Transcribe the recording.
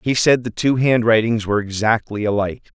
He said the two handwritings were exactly alike.